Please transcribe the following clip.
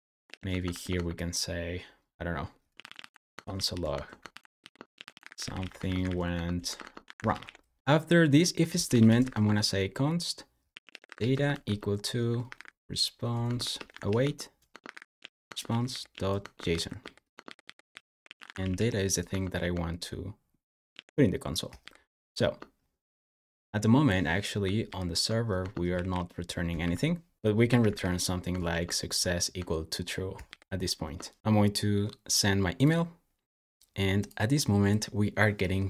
maybe here we can say, I don't know, console log, something went wrong. After this if statement, I'm gonna say const data equal to response await response.json. And data is the thing that I want to put in the console. So at the moment, actually on the server, we are not returning anything, but we can return something like success equal to true at this point. I'm going to send my email. And at this moment, we are getting